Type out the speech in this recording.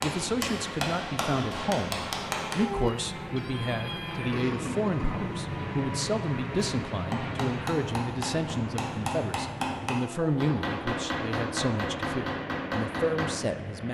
If associates could not be found at home, recourse would be had to the aid of foreign powers, who would seldom be disinclined to encouraging the dissensions of the Confederacy from the firm union of which they had so much to fear. And the firm set his